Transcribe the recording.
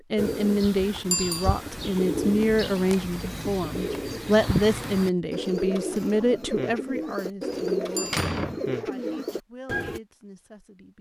an emendation be wrought in its mere arrangement of form. Let this emendation be submitted to every artist in the world. By each will its necessity be